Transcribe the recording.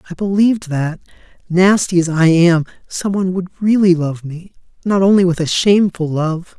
I believed that, nasty as I am, someone would really love me, not only with a shameful love,